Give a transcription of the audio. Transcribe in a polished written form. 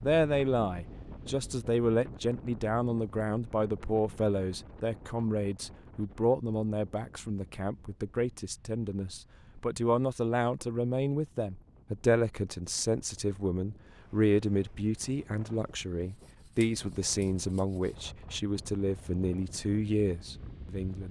There they lie, just as they were let gently down on the ground by the poor fellows, their comrades, who brought them on their backs from the camp with the greatest tenderness, but who are not allowed to remain with them. A delicate and sensitive woman, reared amid beauty and luxury, these were the scenes among which she was to live for nearly 2 years of England.